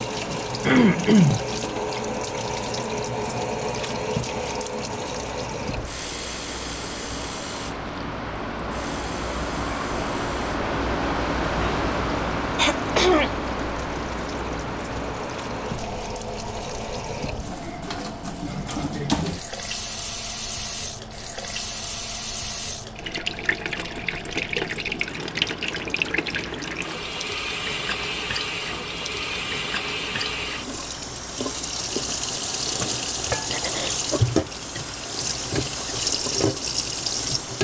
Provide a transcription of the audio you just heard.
(no speech)